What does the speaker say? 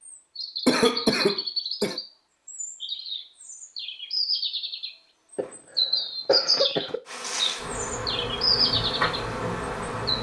(no speech)